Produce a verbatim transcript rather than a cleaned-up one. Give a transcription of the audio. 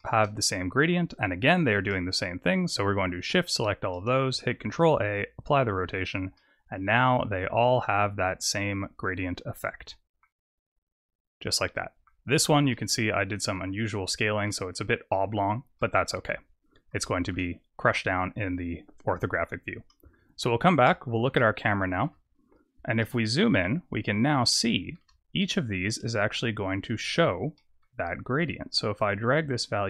have the same gradient, and again they are doing the same thing, so we're going to shift select all of those, hit control A, apply the rotation, and now they all have that same gradient effect. Just like that. This one you can see I did some unusual scaling, so it's a bit oblong, but that's okay. It's going to be crushed down in the orthographic view. So we'll come back, we'll look at our camera now, and if we zoom in, we can now see each of these is actually going to show that gradient. So if I drag this value